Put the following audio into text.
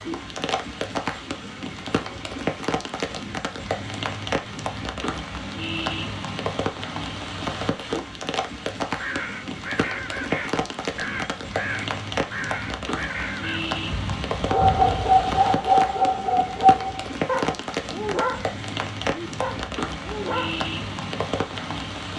(no speech)